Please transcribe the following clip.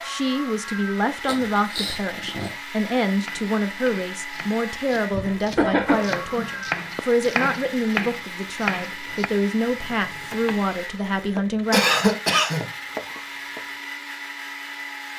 She was to be left on the rock to perish, an end to one of her race more terrible than death by fire or torture. For is it not written in the book of the tribe that there is no path through water to the happy hunting ground?